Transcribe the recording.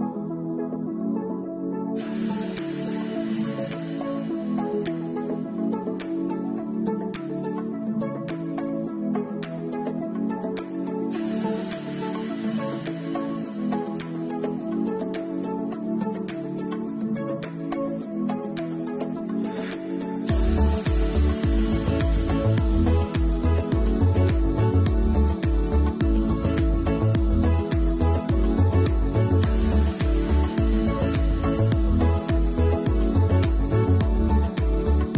(no speech)